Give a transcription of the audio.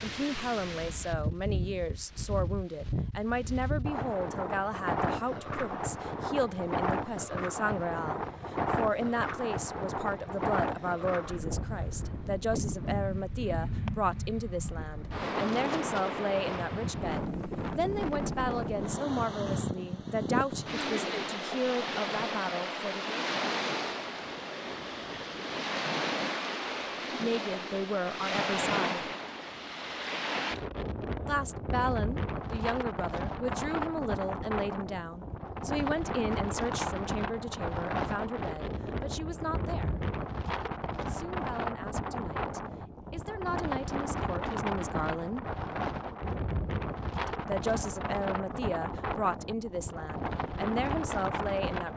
He Helen lay so many years, sore wounded, and might never be whole till Galahad the haut prince healed him in the quest of the Sangreal, for in that place was part of the blood of our Lord Jesus Christ, that Joseph of Arimathea brought into this land, and there himself lay in that rich bed. Then they went to battle again so marvellously, that doubt it was to hear of that battle, for the naked they were on every side. Last Balin, the younger brother, withdrew him a little and laid him down. So he went in and searched from chamber to chamber and found her bed, but she was not there. Soon Balin asked a knight, "Is there not a knight in this court whose name is Garlon, that Joseph of Arimathea brought into this land?" And there himself lay in that